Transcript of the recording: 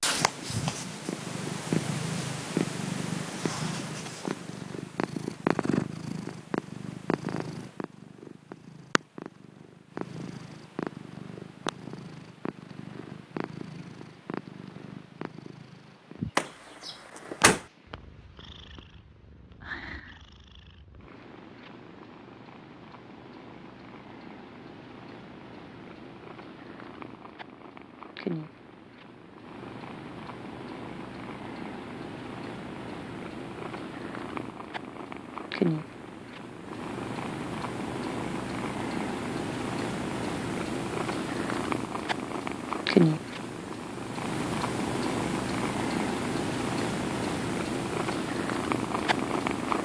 Knie. Knie. Knie.